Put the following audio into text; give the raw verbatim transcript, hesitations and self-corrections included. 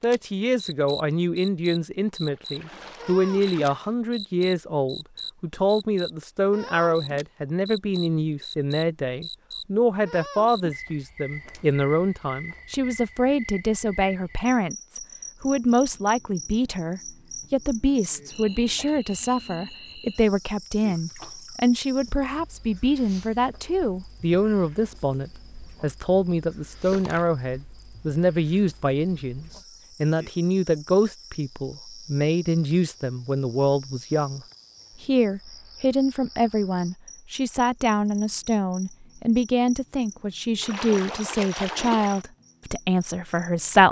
thirty years ago, I knew Indians intimately, who were nearly a hundred years old, who told me that the stone arrowhead had never been in use in their day, nor had their fathers used them in their own time. She was afraid to disobey her parents, who would most likely beat her, yet the beasts would be sure to suffer if they were kept in, and she would perhaps be beaten for that too. The owner of this bonnet has told me that the stone arrowhead was never used by Indians, and that he knew that ghost people made and used them when the world was young. Here, hidden from everyone, she sat down on a stone and began to think what she should do to save her child. To answer for herself,